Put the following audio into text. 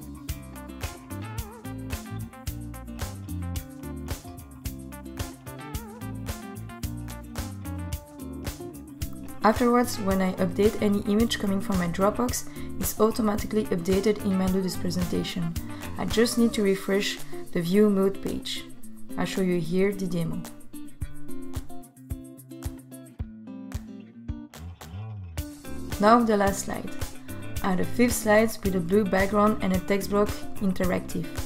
Afterwards, when I update any image coming from my Dropbox, it's automatically updated in my Ludus presentation. I just need to refresh the View Mode page. I'll show you here the demo. Now the last slide. I have the 5th slide with a blue background and a text block interactive.